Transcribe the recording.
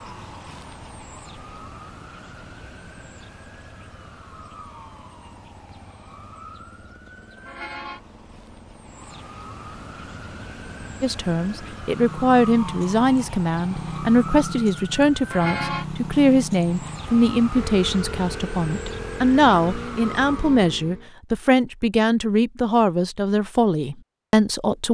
his terms, it required him to resign his command and requested his return to France to clear his name from the imputations cast upon it. And now, in ample measure, the French began to reap the harvest of their folly. Hence ought to